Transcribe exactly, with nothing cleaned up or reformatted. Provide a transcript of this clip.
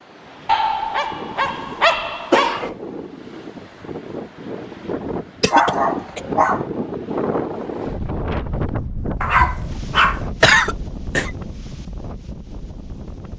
(no speech)